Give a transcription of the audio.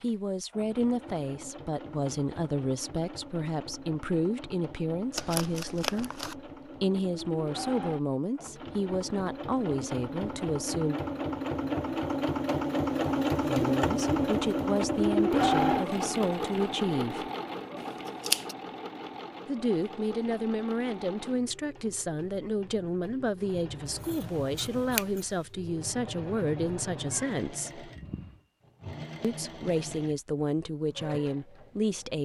He was red in the face, but was in other respects perhaps improved in appearance by his liquor. In his more sober moments, he was not always able to assume which it was the ambition of his soul to achieve. The Duke made another memorandum to instruct his son that no gentleman above the age of a schoolboy should allow himself to use such a word in such a sense. Racing is the one to which I am least able